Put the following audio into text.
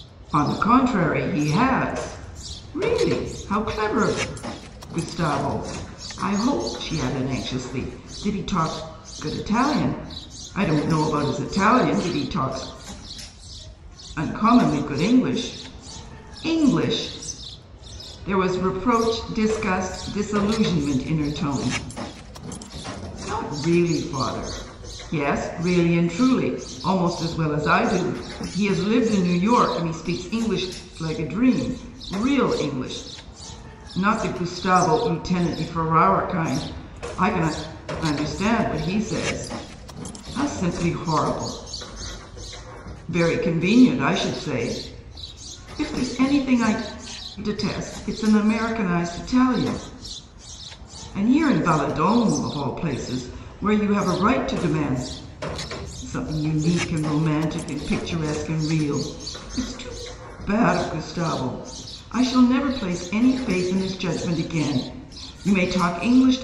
On the contrary, he has. Really? How clever, Gustavo. I hope, she added anxiously. Did he talk good Italian? I don't know about his Italian. Did he talk uncommonly good English? English! There was reproach, disgust, disillusionment in her tone. Not really, Father. Yes, really and truly, almost as well as I do. He has lived in New York and he speaks English like a dream. Real English. Not the Gustavo Lieutenant de Ferrara kind. I can understand what he says. That's simply horrible. Very convenient, I should say. If there's anything I detest, it's an Americanized Italian. And here in Valedolmo, of all places, where you have a right to demand something unique and romantic and picturesque and real. It's too bad of Gustavo. I shall never place any faith in his judgment again. You may talk English